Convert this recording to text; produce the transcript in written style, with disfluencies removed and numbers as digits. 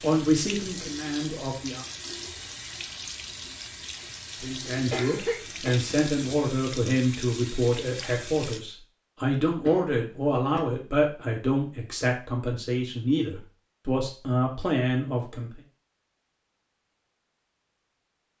On receiving command of the Andrew and sent an order for him to report at headquarters. I don't order it or allow it, but I don't accept compensation either. It was a plan of campaign.